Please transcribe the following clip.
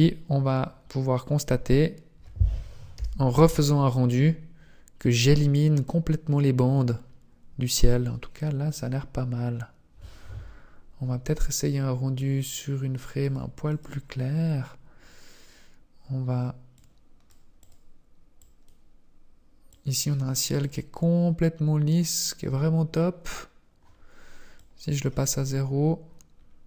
Et on va pouvoir constater, en refaisant un rendu, que j'élimine complètement les bandes du ciel. En tout cas, là, ça a l'air pas mal. On va peut-être essayer un rendu sur une frame un poil plus clair. Ici, on a un ciel qui est complètement lisse, qui est vraiment top. Si je le passe à 0,